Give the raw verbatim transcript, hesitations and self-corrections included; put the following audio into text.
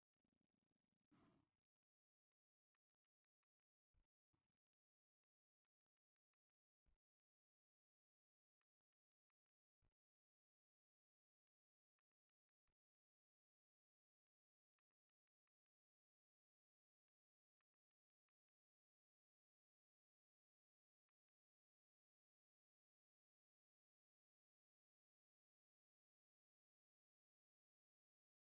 (no speech)